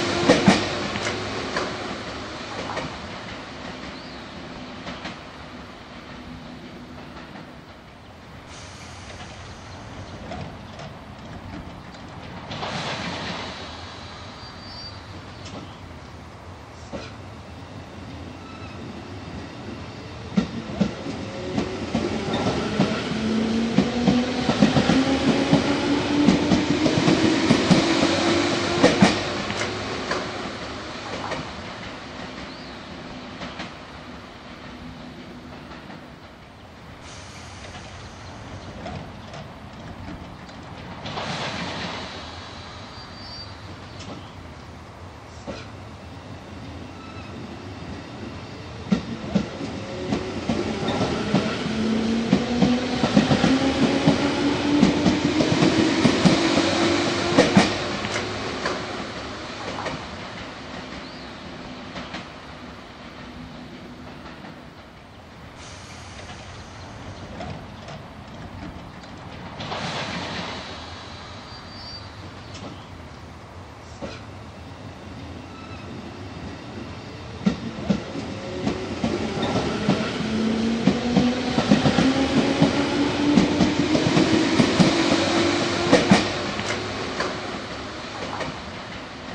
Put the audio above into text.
(no speech)